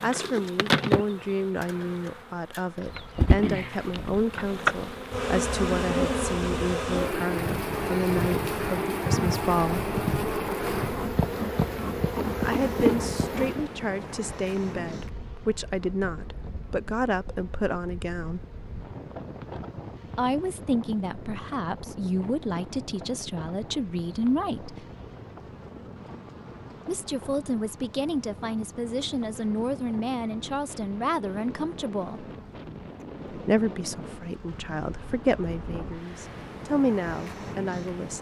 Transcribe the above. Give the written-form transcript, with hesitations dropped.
As for me, no one dreamed I knew aught of it, and I kept my own counsel as to what I had seen in the blue parlor on the night of the Christmas ball. I had been straitly charged to stay in bed, which I did not, but got up and put on a gown. I was thinking that perhaps you would like to teach Estrella to read and write. Mr. Fulton was beginning to find his position as a northern man in Charleston rather uncomfortable. Never be so frightened, child. Forget my vagaries. Tell me now, and I will listen.